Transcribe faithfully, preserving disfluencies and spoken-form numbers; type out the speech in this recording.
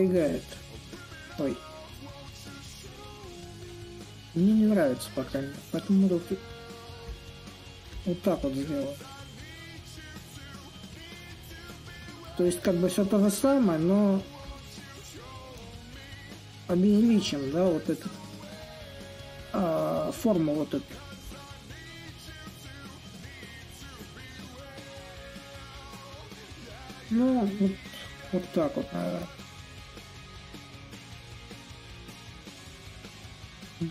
Играет. Ой. Мне не нравится пока. Поэтому буду вот так вот сделать. То есть как бы все то же самое, но обезличим, да, вот эту а, форму вот эту. Ну, вот, вот так вот, наверное.